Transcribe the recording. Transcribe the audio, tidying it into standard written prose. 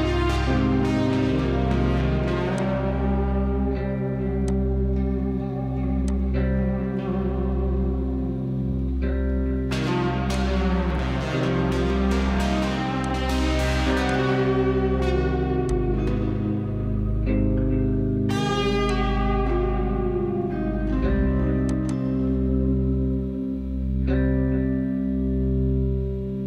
(no speech)